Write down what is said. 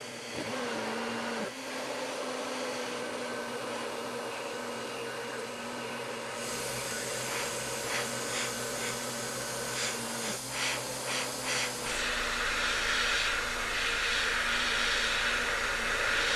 (no speech)